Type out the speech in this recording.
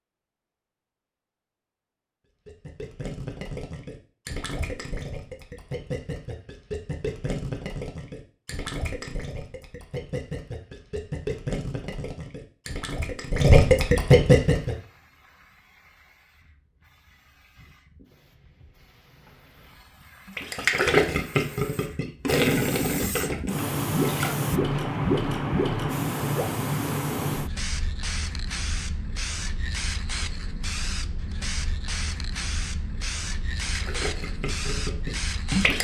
(no speech)